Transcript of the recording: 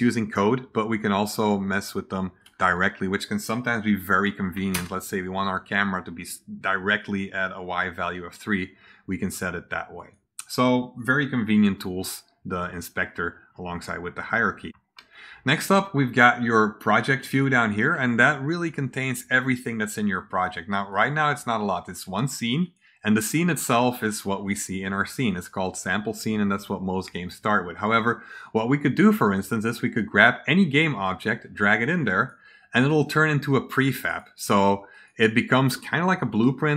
using code, but we can also mess with them directly, which can sometimes be very convenient. Let's say we want our camera to be directly at a Y value of 3. We can set it that way. So very convenient tools, the inspector alongside with the hierarchy. Next up, we've got your project view down here, and that really contains everything that's in your project. Now, right now, it's not a lot. It's one scene, and the scene itself is what we see in our scene. It's called sample scene, and that's what most games start with. However, what we could do, for instance, is we could grab any game object, drag it in there, and it'll turn into a prefab. So it becomes kind of like a blueprint